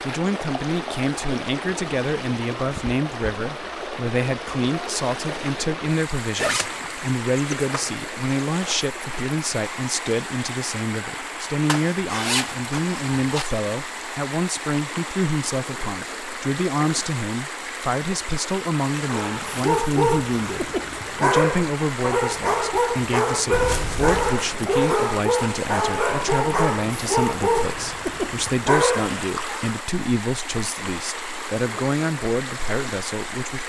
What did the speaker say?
The joint company came to an anchor together in the above-named river, where they had cleaned, salted, and took in their provisions, and were ready to go to sea, when a large ship appeared in sight and stood into the same river. Standing near the island, and being a nimble fellow, at one spring he threw himself upon it, drew the arms to him, fired his pistol among the men, one of whom he wounded, who jumping overboard was lost, and gave the signal, for which the king obliged them to enter, or travel by land to some other place, which they durst not do, and of two evils chose the least, that of going on board the pirate vessel, which was